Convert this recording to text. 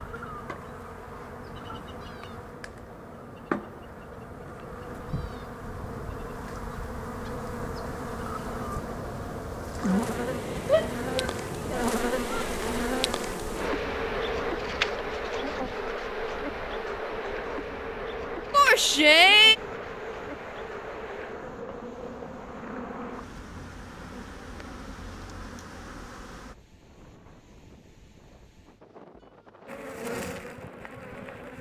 More shade.